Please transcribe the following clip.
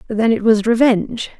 then it was revenge.